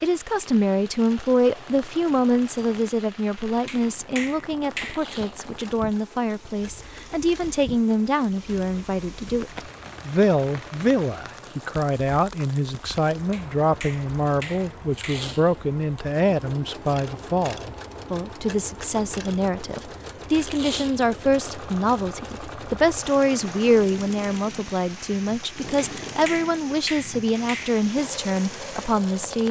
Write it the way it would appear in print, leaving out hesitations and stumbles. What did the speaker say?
It is customary to employ the few moments of a visit of mere politeness in looking at the portraits which adorn the fireplace, and even taking them down if you are invited to do it. Villa!" he cried out in his excitement, dropping the marble, which was broken into atoms by the fall. To the success of a narrative, these conditions are first, novelty. The best stories weary when they are multiplied too much, because everyone wishes to be an actor in his turn upon the stage